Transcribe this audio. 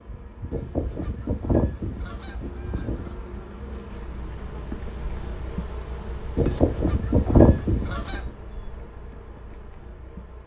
(no speech)